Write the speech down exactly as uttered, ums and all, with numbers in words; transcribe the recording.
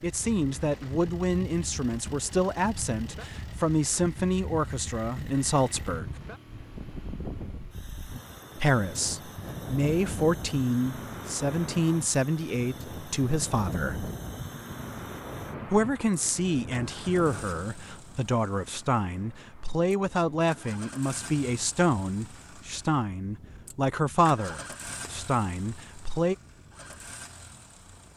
It seems that woodwind instruments were still absent from the symphony orchestra in Salzburg. Paris, May fourteenth, seventeen seventy-eight, to his father. Whoever can see and hear her, the daughter of Stein, play without laughing must be a stone, Stein, like her father, Stein, play...